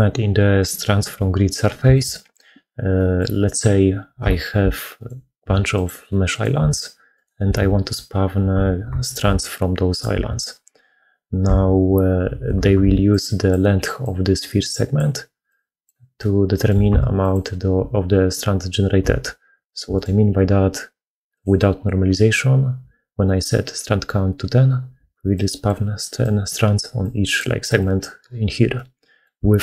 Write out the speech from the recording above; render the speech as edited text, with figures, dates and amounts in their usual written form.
In the strands from grid surface, let's say I have a bunch of mesh islands and I want to spawn strands from those islands. Now they will use the length of this first segment to determine amount of the strands generated. So what I mean by that, without normalization, when I set strand count to 10, we will spawn 10 strands on each segment in here. With